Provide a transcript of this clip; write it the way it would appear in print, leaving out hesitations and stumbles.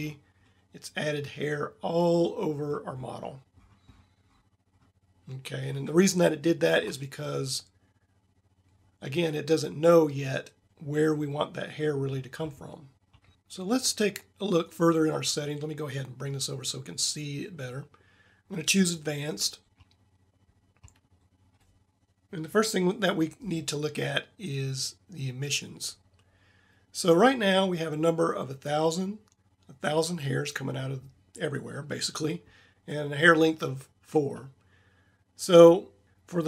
It's added hair all over our model. Okay, and the reason that it did that is because, again, it doesn't know yet where we want that hair really to come from. So let's take a look further in our settings. Let me go ahead and bring this over so we can see it better. I'm going to choose Advanced. And the first thing that we need to look at is the emissions. So right now we have a number of 1,000 hairs coming out of everywhere, basically, and a hair length of 4. So for